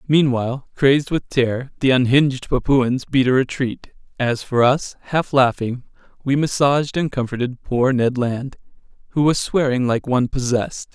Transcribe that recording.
Meanwhile, crazed with terror, the unhinged Papuans beat a retreat. As for us, half laughing, we massaged and comforted poor Ned Land, who was swearing like one possessed.